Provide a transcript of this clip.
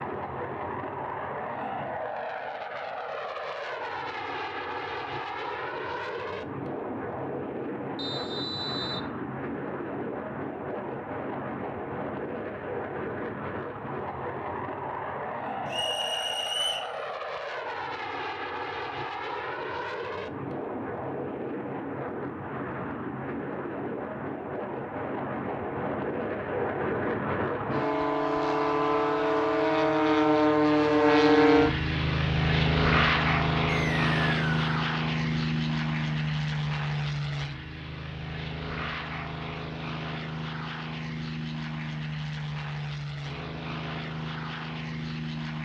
(no speech)